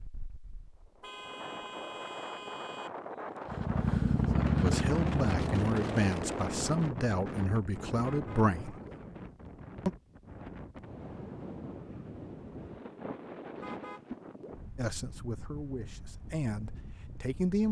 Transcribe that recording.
Was held back in her advance by some doubt in her beclouded brain. Essence with her wishes, and taking the